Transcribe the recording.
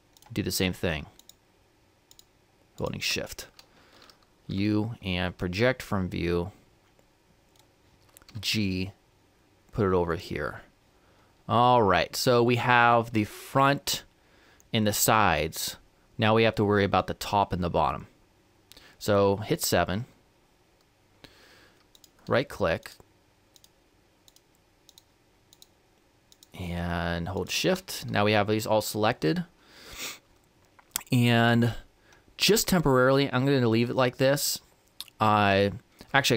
do the same thing. Holding Shift. U, and project from view. G, put it over here. All right, so we have the front and the sides. Now we have to worry about the top and the bottom. So hit 7, right click, and hold Shift. Now we have these all selected. And just temporarily, I'm going to leave it like this. Actually,